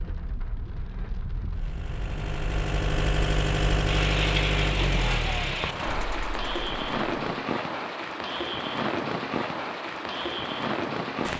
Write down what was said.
(no speech)